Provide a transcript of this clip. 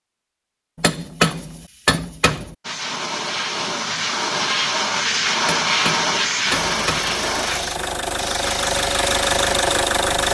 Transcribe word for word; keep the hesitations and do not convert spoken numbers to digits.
(no speech)